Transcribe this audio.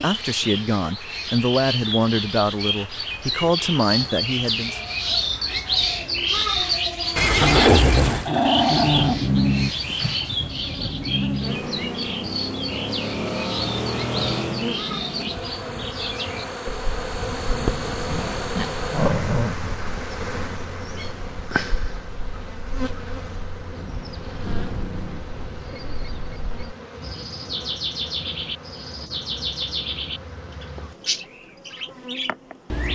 After she had gone, and the lad had wandered about a little, he called to mind that he had been...